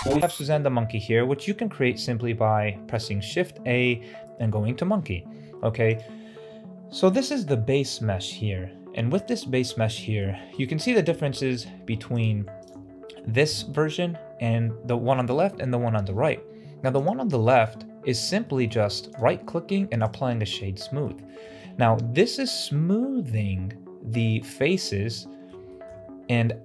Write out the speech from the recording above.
We have Suzanne the monkey here, which you can create simply by pressing Shift-A and going to monkey. Okay, so this is the base mesh here. And with this base mesh here, you can see the differences between this version and the one on the left and the one on the right. Now the one on the left is simply just right-clicking and applying a shade smooth. Now this is smoothing the faces and